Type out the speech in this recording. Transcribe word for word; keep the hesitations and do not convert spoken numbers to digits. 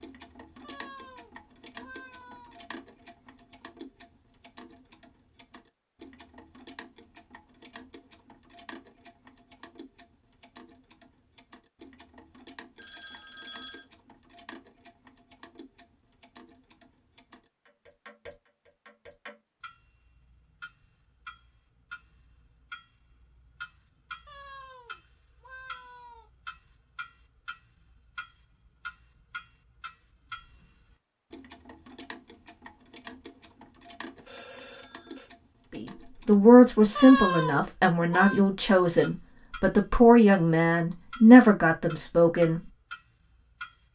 The words were simple enough and were not ill-chosen, but the poor young man never got them spoken.